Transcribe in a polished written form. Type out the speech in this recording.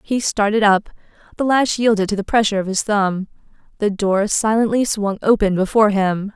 He started up. The latch yielded to the pressure of his thumb. The door silently swung open before him.